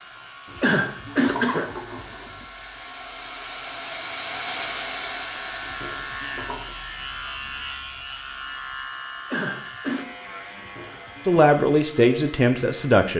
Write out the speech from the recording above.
Elaborately staged attempts at seduction.